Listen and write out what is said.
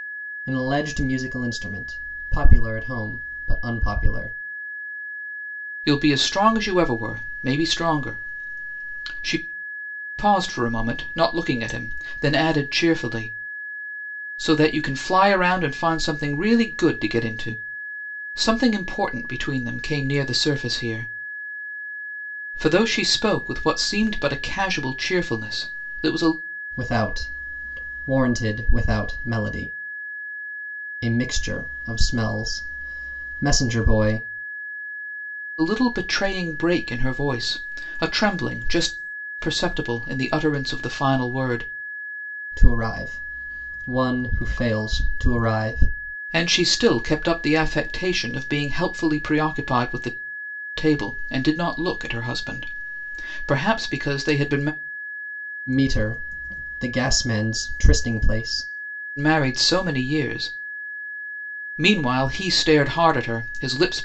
An alleged musical instrument, popular at home, but unpopular. "You'll be as strong as you ever were, maybe stronger." She paused for a moment, not looking at him, then added cheerfully, "So that you can fly around and find something really good to get into." Something important between them came near the surface here; for though she spoke with what seemed but a casual cheerfulness, there was a warranted without melody. A mixture of smells. Messenger boy. A little betraying break in her voice, a trembling just perceptible in the utterance of the final word. To arrive. One who fails to arrive. And she still kept up the affectation of being helpfully preoccupied with the table, and did not look at her husband. Perhaps because they had been meter, the gasman's trysting place. Married so many years. Meanwhile he stared hard at her, his lips